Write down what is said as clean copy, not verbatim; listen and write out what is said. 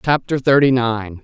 Chapter 39.